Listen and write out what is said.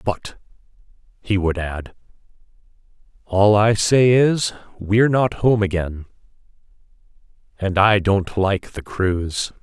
But, he would add, all I say is, we're not home again. And I don't like the cruise.